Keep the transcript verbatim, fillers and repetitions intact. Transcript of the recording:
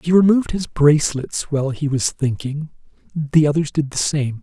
He removed his bracelets while he was thinking. The others did the same.